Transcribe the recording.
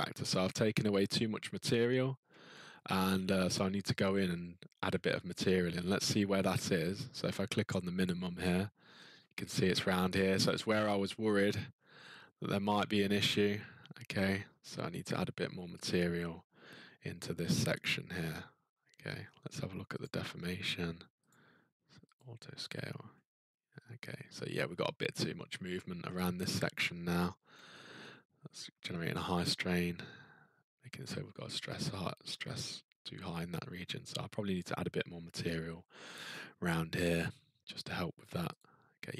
factor. So I've taken away too much material, and so I need to go in and add a bit of material in. Let's see where that is. So if I click on the minimum here, you can see it's round here. So it's where I was worried that there might be an issue. Okay, so I need to add a bit more material into this section here. Okay, let's have a look at the deformation. Auto scale. Okay, so yeah, we've got a bit too much movement around this section now. That's generating a high strain, making it so we've got stress too high in that region. So I probably need to add a bit more material around here just to help with that. Okay,